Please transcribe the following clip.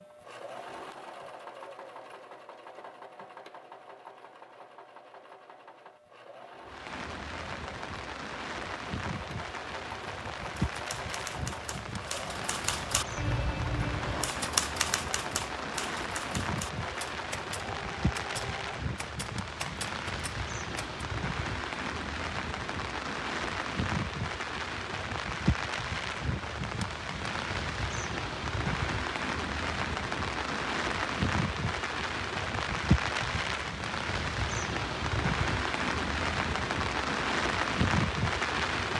(no speech)